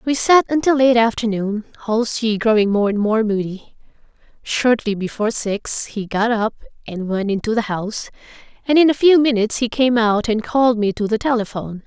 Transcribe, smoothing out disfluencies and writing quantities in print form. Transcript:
We sat until late afternoon, Halsey growing more and more moody. Shortly before 6, he got up and went into the house, and in a few minutes he came out and called me to the telephone.